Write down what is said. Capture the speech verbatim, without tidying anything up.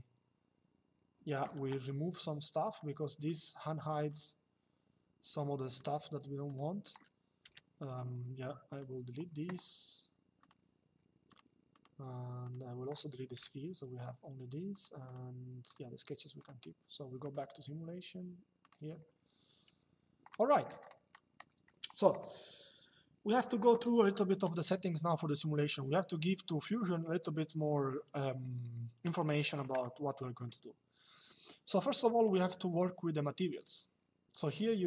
yeah, we remove some stuff because this unhides some of the stuff that we don't want. Um, yeah, I will delete this, and I will also delete the sphere, so we have only these, and yeah, the sketches we can keep. So we go back to simulation here. All right, so we have to go through a little bit of the settings now for the simulation. We have to give to Fusion a little bit more um, information about what we're going to do. So first of all, we have to work with the materials. So here you